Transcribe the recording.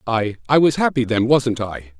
I was happy then, wasn't I?